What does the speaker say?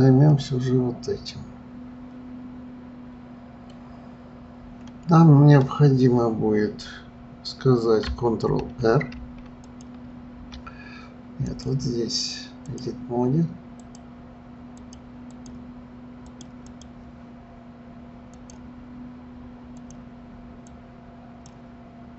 Займемся уже вот этим. Нам необходимо будет сказать Ctrl-R. Нет, вот здесь Edit Mode.